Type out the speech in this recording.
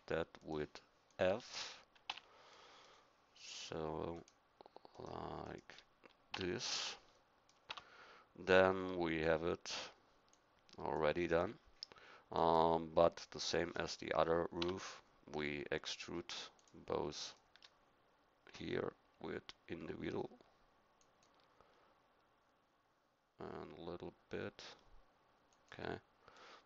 that with F, so like this. Then we have it already done, but the same as the other roof, we extrude both here with individual and a little bit. Okay,